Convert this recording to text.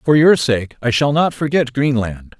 For your sake, I shall not forget Greenland.